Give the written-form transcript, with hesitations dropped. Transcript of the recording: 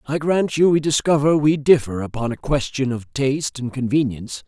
I grant you we discover we differ upon a question of taste and convenience.